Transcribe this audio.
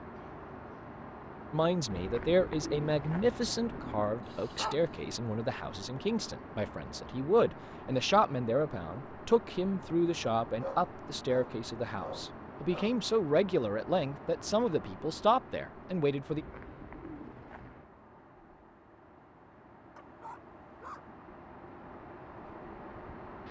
Reminds me that there is a magnificent carved oak staircase in one of the houses in Kingston. My friend said he would, and the shopman thereupon took him through the shop and up the staircase of the house. It became so regular at length that some of the people stopped there and waited for the